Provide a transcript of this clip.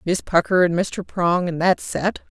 Miss Pucker and Mr. Prong and that set.